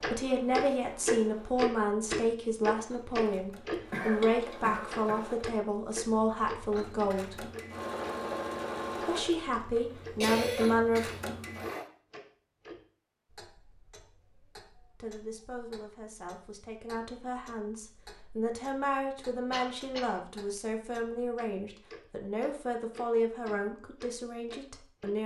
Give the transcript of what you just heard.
but he had never yet seen a poor man stake his last Napoleon and rake back from off the table a small hatful of gold. Was she happy now that the manner of the disposal of herself was taken out of her hands, and that her marriage with the man she loved was so firmly arranged that no further folly of her own could disarrange it?